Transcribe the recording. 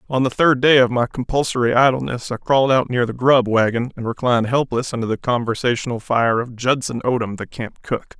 On the third day of my compulsory idleness, I crawled out near the grub wagon and reclined helpless under the conversational fire of Judson Odom, the camp cook.